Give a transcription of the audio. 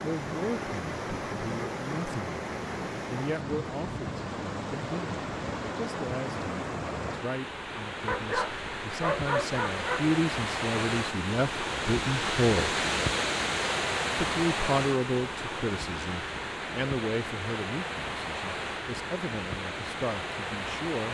We're working to be intimate, and yet we're offered to be complete, just as right in the goodness we sometimes send our beauties and celebrities who left Britain cold, particularly ponderable to criticism, and the way for her to meet criticism was evidently like a start to be sure